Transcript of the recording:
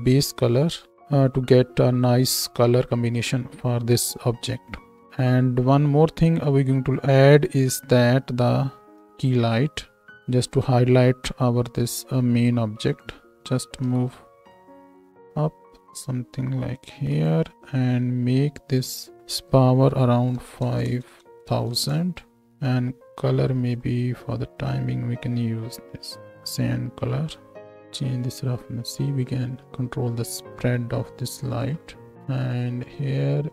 base color to get a nice color combination for this object. And one more thing we're going to add is that the key light, just to highlight our this main object. Just move up something like here and make this power around 5000, and color maybe for the timing we can use this sand color. Change this roughness. See, we can control the spread of this light, and here